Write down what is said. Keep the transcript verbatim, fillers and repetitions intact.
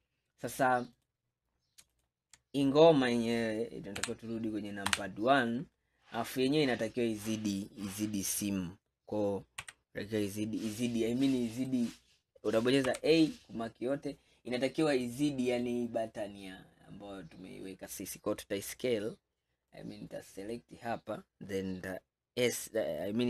Sasa ingoma yenyewe tunataka turudi kwenye numpad one, afu yenyewe inatakiwa izidi izidi simu. Kwa inatakiwa izidi izidi I mean izidi, unabonyeza A kumaki yote, inatakiwa izidi yani button ya ambayo tumeiweka sisi. Kwa tutai scale, I mean ta select hapa, then the S I mean